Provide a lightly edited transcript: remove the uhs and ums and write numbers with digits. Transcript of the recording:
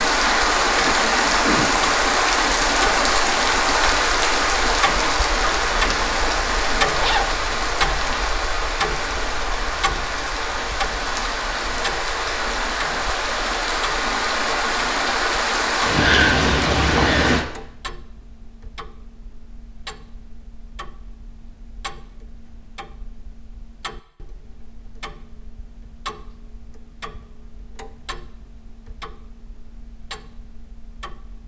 (no speech)